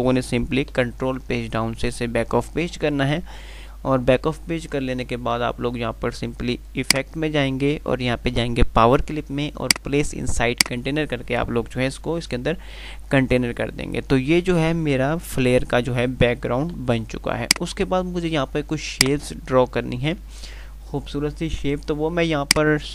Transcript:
लोगों ने simply control page down से इसे बैक ऑफ पेज करना है और बैक ऑफ पेज कर लेने के बाद आप लोग यहाँ पर सिंपली इफेक्ट में जाएंगे और यहाँ पे जाएंगे पावर क्लिप में और प्लेस इनसाइड कंटेनर करके आप लोग जो है इसको इसके अंदर कंटेनर कर देंगे। तो ये जो है मेरा फ्लेयर का जो है बैकग्राउंड बन चुका है। उसके बाद मुझे यहाँ पर कुछ शेप्स ड्रॉ करनी है, खूबसूरत सी शेप। तो वो मैं यहाँ पर